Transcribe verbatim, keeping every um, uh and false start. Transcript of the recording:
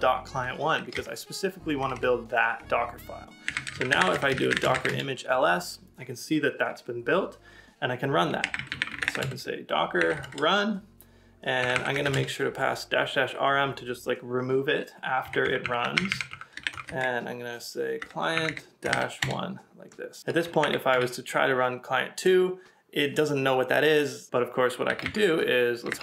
.client one because I specifically want to build that Docker file. So now if I do a Docker image ls, I can see that that's been built and I can run that. So I can say Docker run, and I'm going to make sure to pass dash dash rm to just like remove it after it runs. And I'm going to say client dash one like this. At this point, if I was to try to run client two, it doesn't know what that is. But of course, what I could do is let's